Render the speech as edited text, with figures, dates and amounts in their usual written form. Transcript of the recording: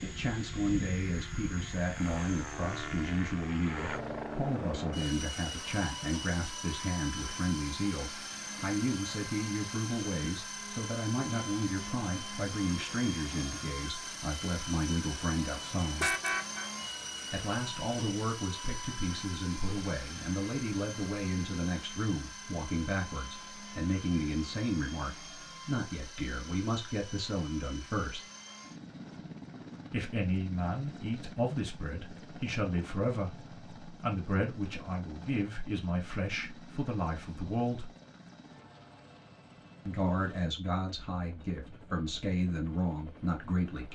It chanced one day, as Peter sat gnawing the crust his usual meal, Paul bustled in to have a chat and grasped his hand with friendly zeal. "I knew," said he, "your brutal ways, so that I might not wound your pride by bringing strangers in to gaze. I've left my legal friend outside." At last all the work was picked to pieces and put away, and the lady led the way into the next room, walking backwards, and making the insane remark, "Not yet, dear, we must get the sewing done first." "If any man eat of this bread, he shall live forever. And the bread which I will give is my flesh for the life of the world." Guard as God's high gift from scathe and wrong not greatly